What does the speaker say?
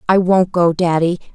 I won't go, Daddy.